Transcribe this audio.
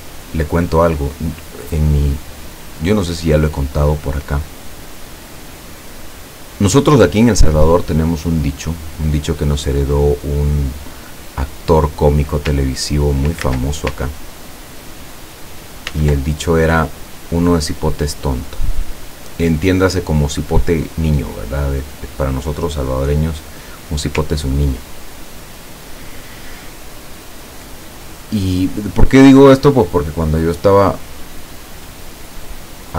le cuento algo. Yo no sé si ya lo he contado por acá. Nosotros aquí en El Salvador tenemos un dicho que nos heredó un actor cómico televisivo muy famoso acá. Y el dicho era: uno de cipote es tonto. Entiéndase como cipote niño, ¿verdad? Para nosotros salvadoreños, un cipote es un niño. ¿Y por qué digo esto? Pues porque cuando yo estaba